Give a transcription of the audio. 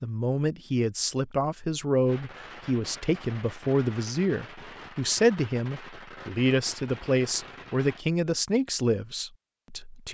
The moment he had slipped off his robe, he was taken before the vizier, who said to him, "Lead us to the place where the King of the Snakes lives."